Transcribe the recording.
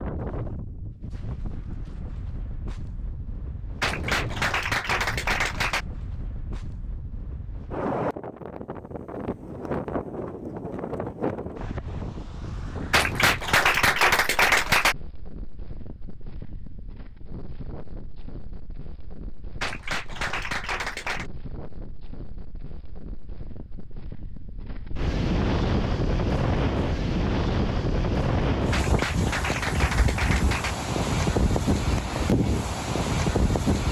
(no speech)